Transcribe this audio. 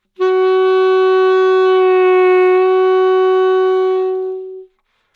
(no speech)